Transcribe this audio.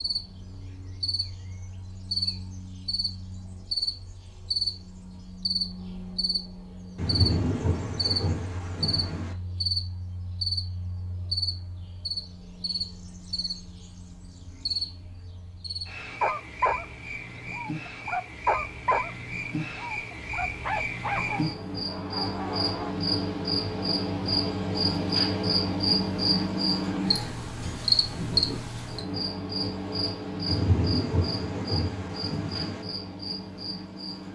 (no speech)